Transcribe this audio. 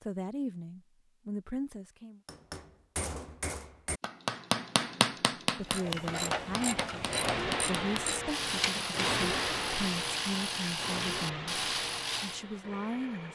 So that evening, when the princess came, the three waited silently, for he suspected that it was a sleep prince in the castle of the and she was lying in a